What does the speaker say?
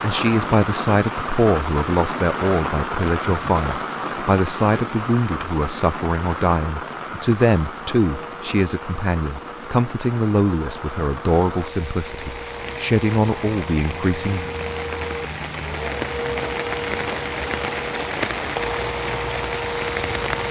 and she is by the side of the poor who have lost their all by pillage or fire, by the side of the wounded who are suffering or dying. To them, too, she is a companion, comforting the lowliest with her adorable simplicity, shedding on all the increasing